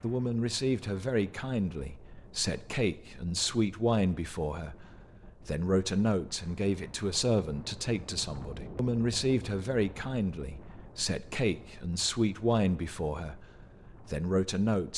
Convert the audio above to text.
The woman received her very kindly, set cake and sweet wine before her, then wrote a note and gave it to a servant to take to somebody. The woman received her very kindly, set cake and sweet wine before her, then wrote a note